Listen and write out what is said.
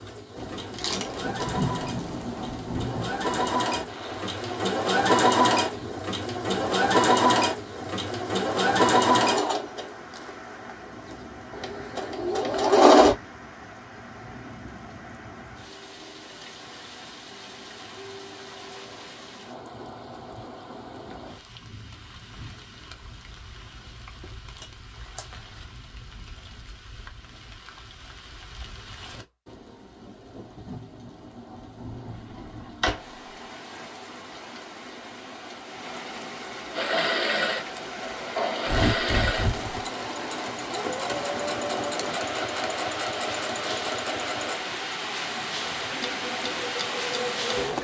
(no speech)